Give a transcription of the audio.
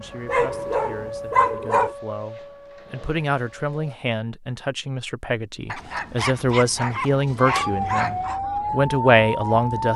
She repressed the tears that had begun to flow, and putting out her trembling hand and touching Mr. Peggotty, as if there was some healing virtue in him, went away along the dusty